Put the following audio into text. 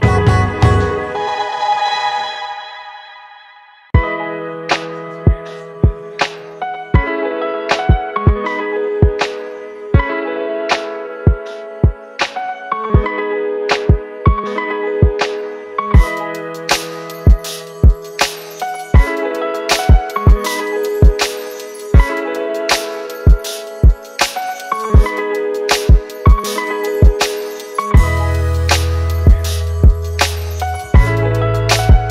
(no speech)